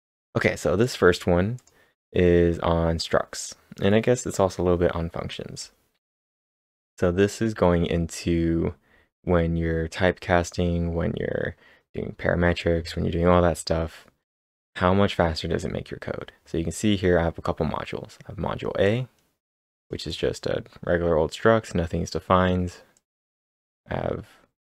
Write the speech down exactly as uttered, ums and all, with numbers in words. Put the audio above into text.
Okay, so this first one is on structs, and I guess it's also a little bit on functions. So this is going into when you're typecasting, when you're doing parametrics, when you're doing all that stuff, how much faster does it make your code? So you can see here I have a couple modules. I have module A, which is just a regular old struct, nothing is defined. I have